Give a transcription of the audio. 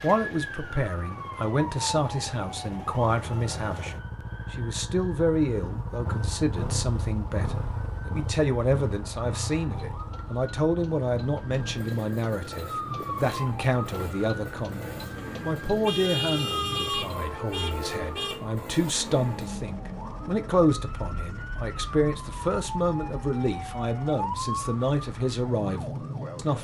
While it was preparing, I went to Satis house and inquired for Miss Havisham. She was still very ill, though considered something better. Let me tell you what evidence I have seen of it. And I told him what I had not mentioned in my narrative, that encounter with the other convict. My poor dear Handel, he replied, holding his head. I am too stunned to think. When it closed upon him, I experienced the first moment of relief I had known since the night of his arrival.